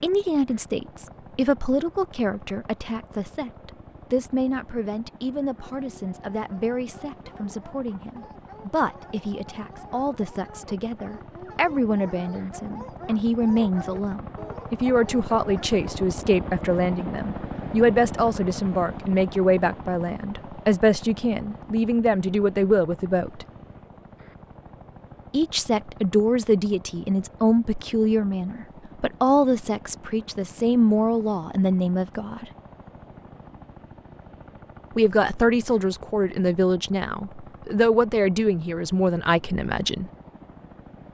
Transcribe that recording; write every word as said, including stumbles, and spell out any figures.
In the United States, if a political character attacks a sect, this may not prevent even the partisans of that very sect from supporting him. But if he attacks all the sects together, everyone abandons him, and he remains alone. If you are too hotly chased to escape after landing them, you had best also disembark and make your way back by land, as best you can, leaving them to do what they will with the boat. Each sect adores the deity in its own peculiar manner, but all the sects preach the same moral law in the name of God. We have got thirty soldiers quartered in the village now, though what they are doing here is more than I can imagine.